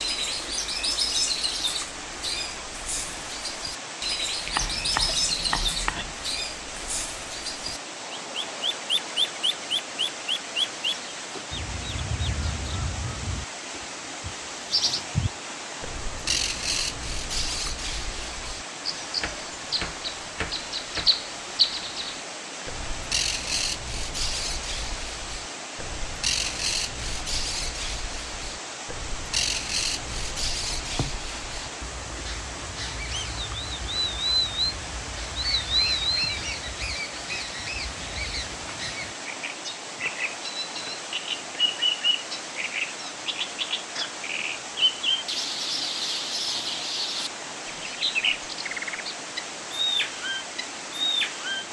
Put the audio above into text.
(no speech)